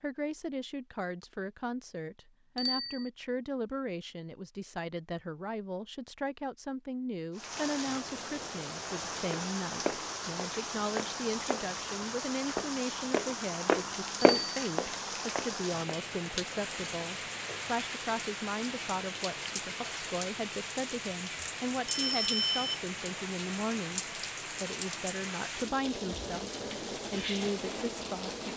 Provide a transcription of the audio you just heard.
Her Grace had issued cards for a concert, and after mature deliberation it was decided that her rival should strike out something new and announce a christening for the same night. Madge acknowledged the introduction with an inclination of the head which was so faint as to be almost imperceptible. Flashed across his mind the thought of what Serpuhovskoy had just said to him, and what he had himself been thinking in the morning, that it was better not to bind himself, and he knew that this thought,